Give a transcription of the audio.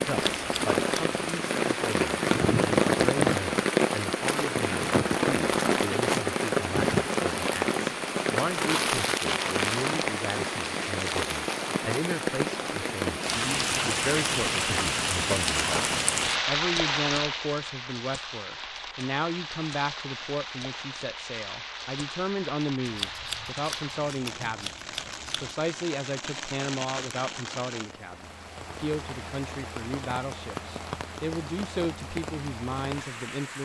helped by the company's employees using gray mail and the audio to elicit the lack of acts. Line group principles were nearly eradicated in our business, and in their place became it's very important to produce an abundance of hours. Ever your general course has been westward, and now you come back to the port from which you set sail. I determined on the move, without consulting the cabinet, precisely as I took Panama without consulting the cabinet, appeal to the country for new battleships. They will do so to people whose minds have been influenced